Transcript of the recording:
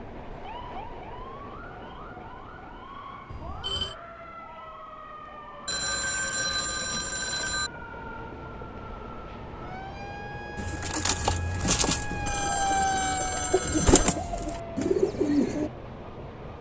(no speech)